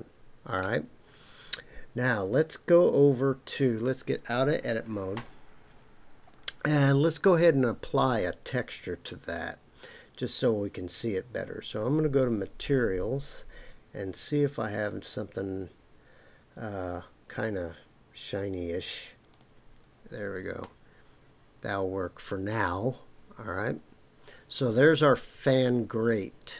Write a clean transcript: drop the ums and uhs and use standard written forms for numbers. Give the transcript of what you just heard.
All right. Now let's go over to, let's get out of edit mode. And let's go ahead and apply a texture to that, just so we can see it better. So I'm going to go to materials and see if I have something kind of shiny-ish. There we go. That'll work for now. All right. So there's our fan grate.